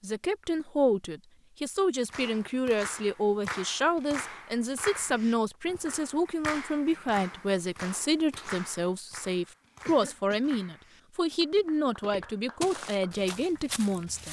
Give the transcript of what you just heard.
The captain halted. His soldiers peering curiously over his shoulders, and the 6 sub-Norse princesses looking on from behind, where they considered themselves safe. Froze for a minute, for he did not like to be caught by a gigantic monster.